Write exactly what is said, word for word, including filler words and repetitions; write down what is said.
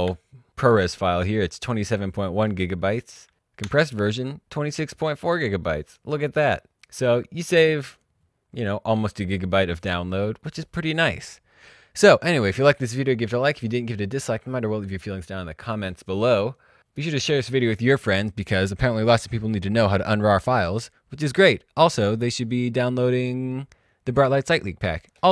ProRes file here. It's twenty-seven point one gigabytes. Compressed version, twenty-six point four gigabytes. Look at that. So you save, you know, almost a gigabyte of download, which is pretty nice. So anyway, if you like this video, give it a like. If you didn't, give it a dislike. No matter what, leave your feelings down in the comments below. Be sure to share this video with your friends because apparently lots of people need to know how to unrar files, which is great. Also, they should be downloading the Bright Light Site Leak pack.